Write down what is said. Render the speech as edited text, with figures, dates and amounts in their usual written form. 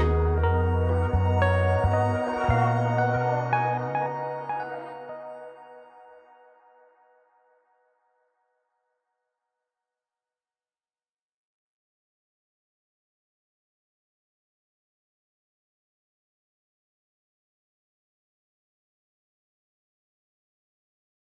(no speech)